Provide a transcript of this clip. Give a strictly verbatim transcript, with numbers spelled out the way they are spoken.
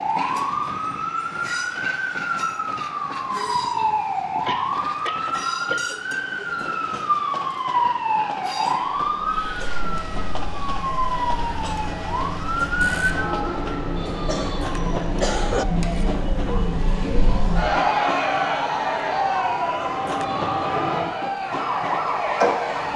(no speech)